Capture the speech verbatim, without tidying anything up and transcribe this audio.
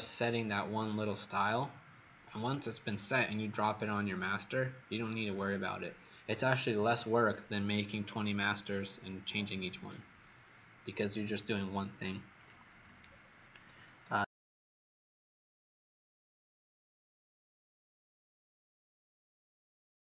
setting that one little style, and once it's been set and you drop it on your master, you don't need to worry about it. It's actually less work than making twenty masters and changing each one, because you're just doing one thing.